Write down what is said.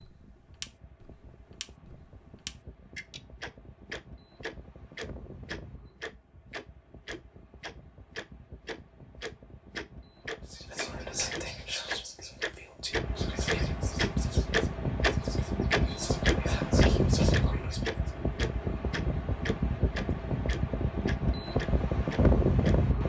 (no speech)